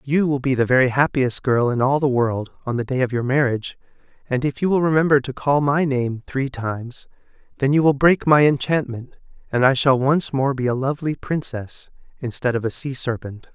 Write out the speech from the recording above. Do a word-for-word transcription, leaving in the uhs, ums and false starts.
You will be the very happiest girl in all the world on the day of your marriage, and if you will remember to call my name three times, then you will break my enchantment, and I shall once more be a lovely princess instead of a sea serpent."